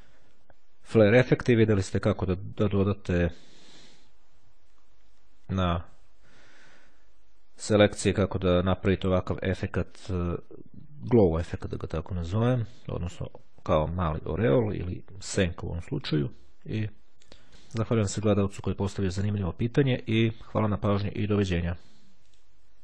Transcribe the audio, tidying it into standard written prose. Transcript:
flare efekti, vidjeli ste kako da dodate na selekciji, kako da napravite ovakav efekat, glow efekat da ga tako nazovem, odnosno kao mali oreol ili senka u ovom slučaju. I zahvaljujem se gledalcu koji je postavio zanimljivo pitanje i hvala na pažnji i doviđenja.